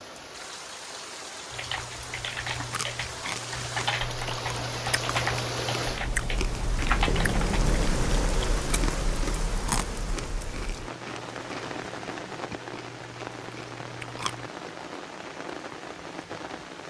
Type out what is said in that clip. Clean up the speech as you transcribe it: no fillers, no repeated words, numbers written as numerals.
(no speech)